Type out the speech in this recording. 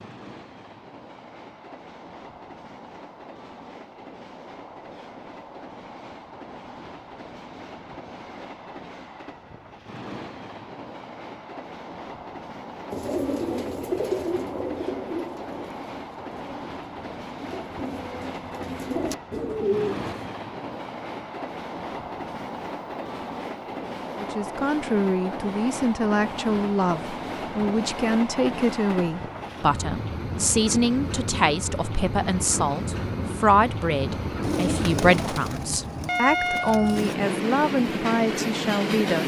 Which is contrary to this intellectual love, or which can take it away. Butter, seasoning to taste of pepper and salt, fried bread, a few breadcrumbs. Act only as love and piety shall lead us.